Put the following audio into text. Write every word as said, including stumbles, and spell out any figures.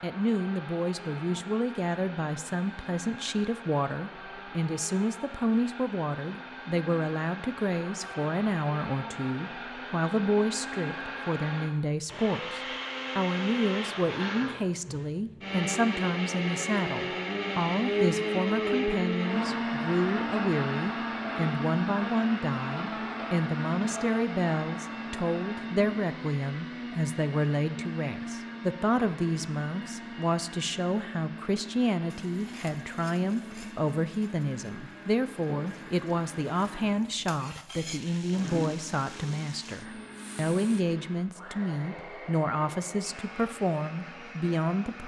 At noon, the boys were usually gathered by some pleasant sheet of water, and as soon as the ponies were watered, they were allowed to graze for an hour or two, while the boys stripped for their noonday sports. Our meals were eaten hastily and sometimes in the saddle. All his former companions grew aweary, and one by one died, and the monastery bells tolled their requiem as they were laid to rest. The thought of these monks was to show how Christianity had triumphed over heathenism. Therefore, it was the offhand shot that the Indian boy sought to master. No engagements to meet, nor offices to perform beyond the